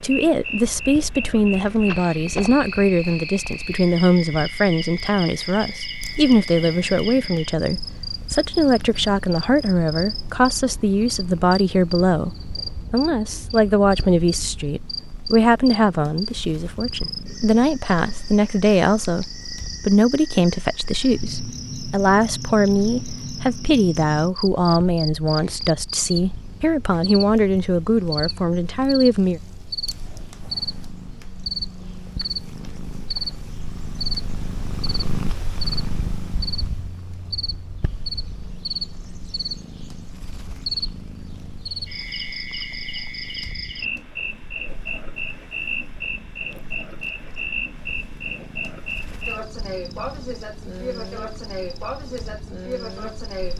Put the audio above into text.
To it, the space between the heavenly bodies is not greater than the distance between the homes of our friends in town is for us, even if they live a short way from each other. Such an electric shock in the heart, however, costs us the use of the body here below, unless, like the watchman of East Street, we happen to have on the shoes of fortune. The night passed, the next day also, but nobody came to fetch the shoes. Alas, poor me, have pity thou, who all man's wants dost see. Hereupon he wandered into a boudoir formed entirely of mirrors. Bautese setzen, 4 Wörter 4 Bautese setzen, 4 Wörter